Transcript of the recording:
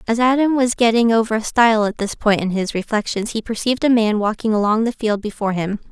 As Adam was getting over a stile at this point in his reflections, he perceived a man walking along the field before him.